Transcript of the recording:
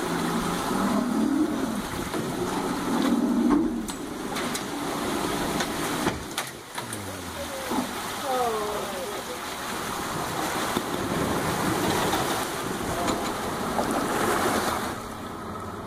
(no speech)